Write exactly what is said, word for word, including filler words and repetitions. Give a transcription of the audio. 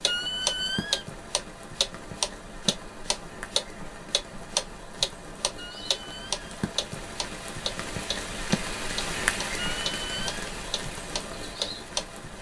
(no speech)